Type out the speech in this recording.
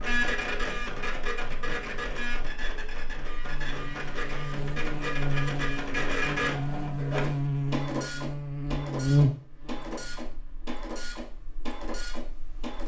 (no speech)